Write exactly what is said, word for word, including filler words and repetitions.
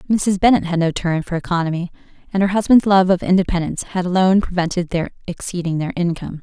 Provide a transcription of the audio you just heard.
Missus Bennet had no turn for economy, and her husband's love of independence had alone prevented their exceeding their income.